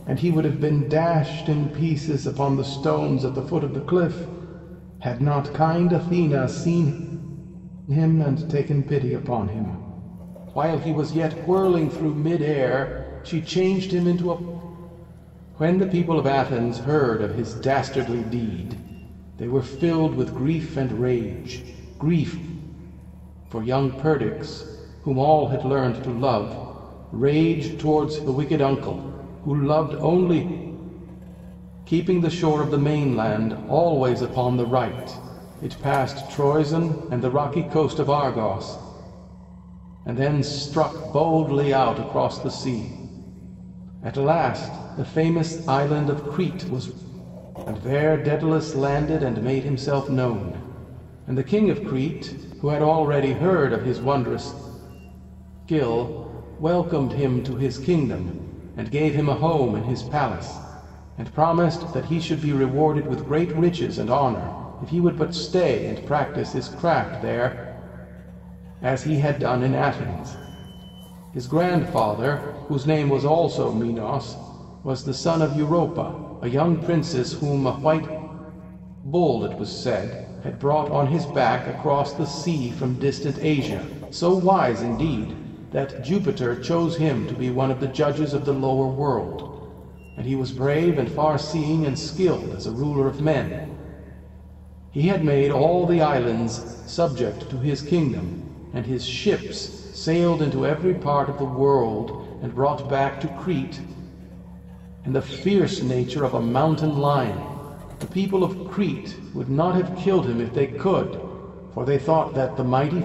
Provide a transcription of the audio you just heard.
and he would have been dashed in pieces upon the stones at the foot of the cliff, had not kind Athena seen him and taken pity upon him. While he was yet whirling through mid-air, she changed him into a... When the people of Athens heard of his dastardly deed, they were filled with grief and rage. Grief for young Perdix, whom all had learned to love, rage towards the wicked uncle, who loved only, keeping the shore of the mainland always upon the right. It passed Troezen and the rocky coast of Argos, and then struck boldly out across the sea. At last the famous island of Crete was, and there Daedalus landed and made himself known. And the king of Crete, who had already heard of his wondrous skill, welcomed him to his kingdom, and gave him a home in his palace, and promised that he should be rewarded with great riches and honor, if he would but stay and practice his craft there, as he had done in Athens. His grandfather, whose name was also Minos, was the son of Europa, a young princess whom a white bull, it was said, had brought on his back across the sea from distant Asia, so wise indeed that Jupiter chose him to be one of the judges of the lower world, and he was brave and far-seeing and skilled as a ruler of men. He had made all the islands subject to his kingdom, and his ships sailed into every part of the world and brought back to Crete in the fierce nature of a mountain lion. The people of Crete would not have killed him if they could, for they thought that the mighty